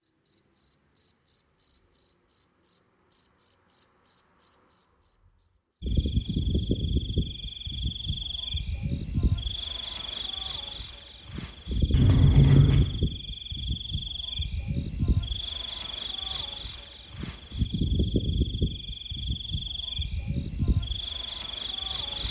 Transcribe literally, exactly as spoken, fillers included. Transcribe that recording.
(no speech)